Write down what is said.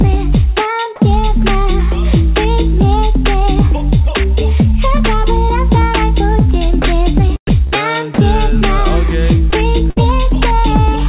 (no speech)